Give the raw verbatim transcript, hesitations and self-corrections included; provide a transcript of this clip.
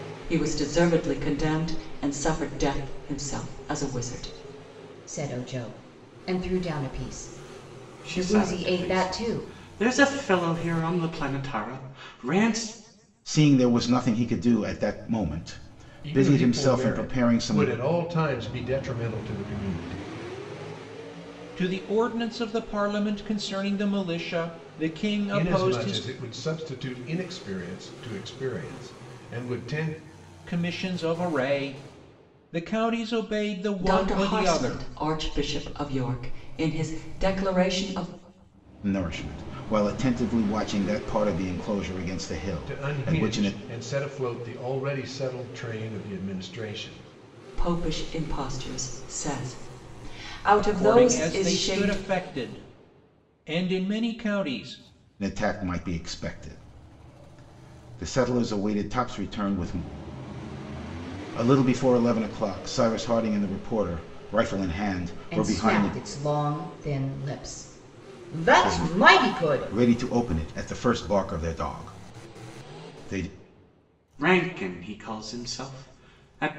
He was deservedly condemned and suffered death himself as a wizard," said Ojo, and threw down a piece. Shabuzi ate that too. "There's a fellow here on the Planetara, Rance." Seeing there was nothing he could do at that moment, busied himself in preparing some... would at all times be detrimental to the community. To the ordinance of the Parliament concerning the militia, the king opposed his... as it would substitute inexperience to experience, and would tend... commissions of array. The counties obeyed the one Doctor or the Harsland, other. Archbishop of York, in his declaration of... nourishment, while attentively watching that part of the enclosure against the hill, to unhinge which in it... and set afloat the already settled train of the administration. Popish impostures says, out of those as is they shaped... stood affected, and in many counties... an attack might be expected. The settlers awaited Top's return with... A little before eleven o'clock, Cyrus Harding and the reporter, rifle in hand, and were behind it. its long, thin lips. "That's mighty good!" Ready to open it at the first bark of their dog. They... Rankin, he calls himself. At